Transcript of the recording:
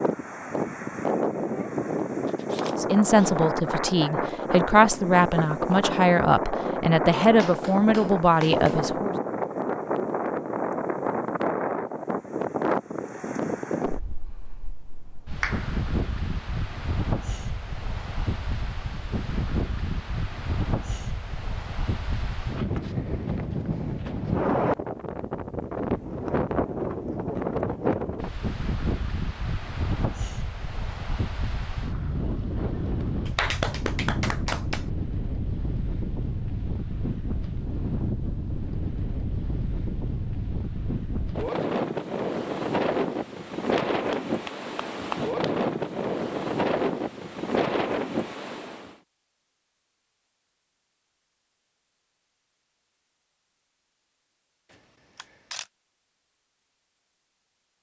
insensible to fatigue, had crossed the Rappahannock much higher up, and at the head of a formidable body of his horse.